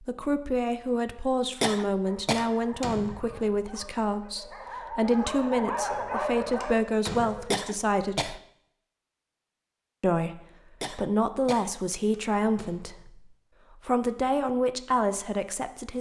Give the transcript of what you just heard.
The croupier, who had paused for a moment, now went on quickly with his cards, and in 2 minutes the fate of Burgo's wealth was decided. Joy, but not the less was he triumphant. From the day on which Alice had accepted his